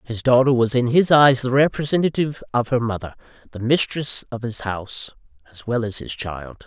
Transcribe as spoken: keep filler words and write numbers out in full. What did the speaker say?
His daughter was in his eyes the representative of her mother, the mistress of his house as well as his child.